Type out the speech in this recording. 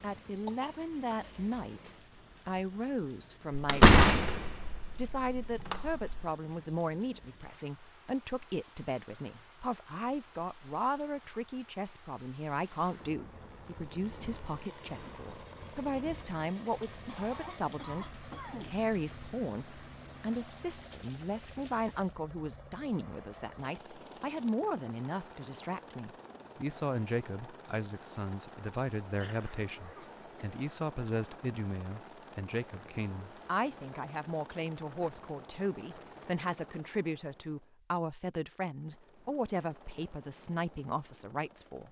At 11 that night, I rose from my bed, decided that Herbert's problem was the more immediately pressing, and took it to bed with me. 'Cause I've got rather a tricky chess problem here I can't do. He produced his pocket chessboard. For by this time, what with Herbert's subaltern, Carey's pawn, and a system left me by an uncle who was dining with us that night, I had more than enough to distract me. Esau and Jacob, Isaac's sons, divided their habitation, and Esau possessed Idumea, and Jacob Canaan. I think I have more claim to a horse called Toby than has a contributor to Our Feathered Friends, or whatever paper the sniping officer writes for.